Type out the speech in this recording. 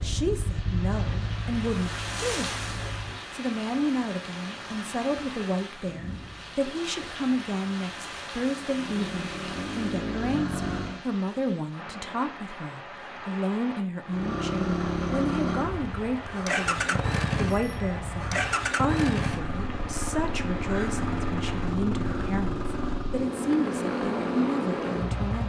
She said no and wouldn't do it. So the man went out again and settled with the white bear that he should come again next Thursday evening and get her answer. Her mother wanted to talk with her, alone in her own chamber. When they had gone a great part of the way, the white bear said, "Are you afraid?" Such rejoicings when she went into her parents that it seemed as if they would never come to an end.